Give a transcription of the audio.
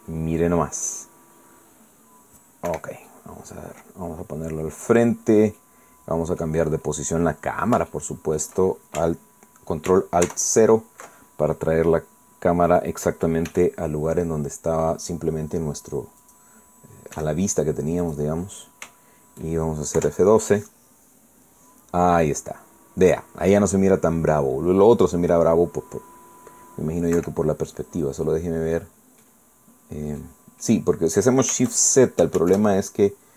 Mire nomás. Ok, vamos a ver. Vamos a ponerlo al frente. Vamos a cambiar de posición la cámara, por supuesto. Control Alt 0 para traer la cámara exactamente al lugar en donde estaba simplemente a la vista que teníamos, digamos. Y vamos a hacer F12. Ahí está. Vea, ahí ya no se mira tan bravo. Lo otro se mira bravo, me imagino yo que por la perspectiva. Solo déjeme ver. Sí, porque si hacemos Shift Z, el problema es que